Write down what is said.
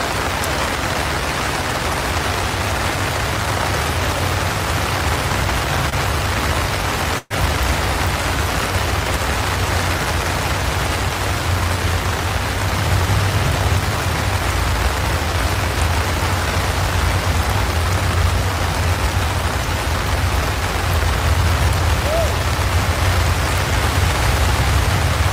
(no speech)